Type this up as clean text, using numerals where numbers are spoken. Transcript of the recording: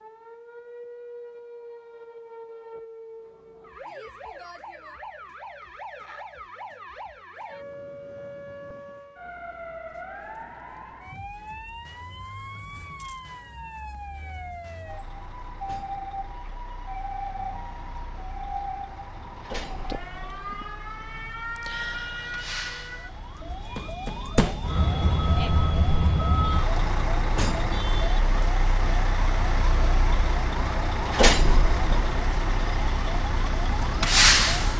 (no speech)